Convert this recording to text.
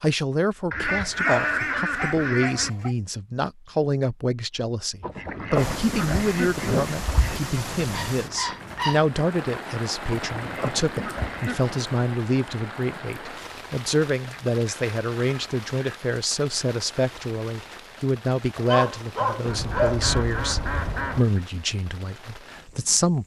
I shall therefore cast about for comfortable ways and means of not calling up Weg's jealousy, but of keeping you in your department, keeping him in his. He now darted it at his patron, who took it, and felt his mind relieved of a great weight, observing that as they had arranged their joint affairs so satisfactorily, he would now be glad to look into those of Billy Sawyer's. Murmured Eugene delightedly, that some